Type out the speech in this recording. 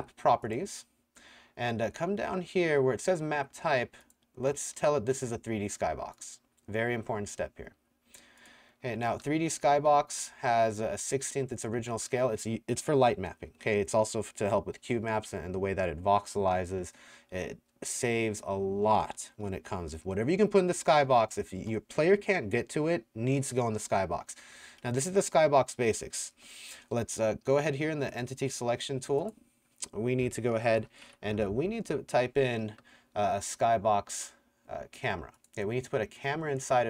properties and come down here where it says map type. Let's tell it this is a 3D skybox. Very important step here. Okay, now 3D skybox has a 1/16 its original scale. It's for light mapping. Okay, it's also to help with cube maps and the way that it voxelizes. It saves a lot when it comes. If whatever you can put in the skybox, if your player can't get to it, needs to go in the skybox. Now this is the skybox basics. Let's go ahead here in the entity selection tool. We need to go ahead and we need to type in a skybox camera. Okay, we need to put a camera inside